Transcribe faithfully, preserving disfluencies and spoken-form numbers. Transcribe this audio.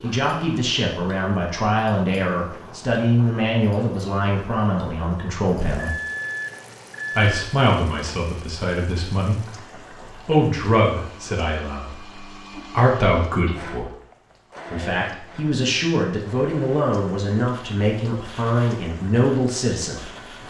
He jockeyed the ship around by trial and error, studying the manual that was lying prominently on the control panel. I smiled to myself at the sight of this money. "O drug," said I aloud, "art thou good for?" In fact, he was assured that voting alone was enough to make him a fine and noble citizen.